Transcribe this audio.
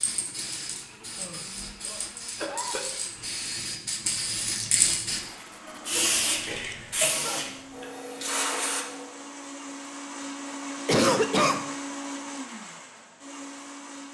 (no speech)